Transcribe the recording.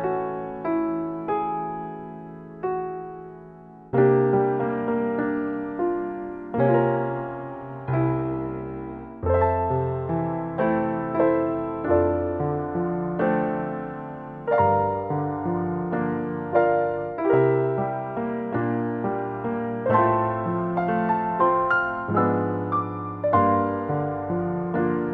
(no speech)